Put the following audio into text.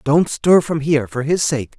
Don't stir from here for his sake.